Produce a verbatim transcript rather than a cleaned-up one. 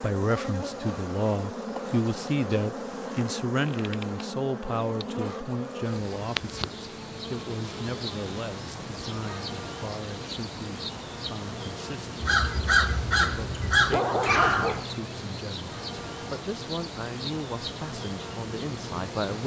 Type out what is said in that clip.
by reference to the law, you will see that in surrendering the sole power to appoint general officers, it was nevertheless designed, as far as should be found consistent, to look favourably on the troops in general. But this one I knew was fastened on the inside by a